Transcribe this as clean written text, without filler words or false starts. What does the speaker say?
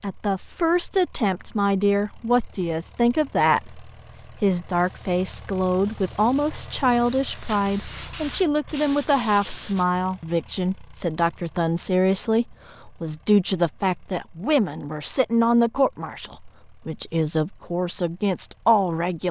At the first attempt, my dear, what do you think of that?" His dark face glowed with almost childish pride, and she looked at him with a half-smile. "Conviction," said Dr. Thun seriously, "was due to the fact that women were sitting on the court-martial, which is, of course, against all regulations.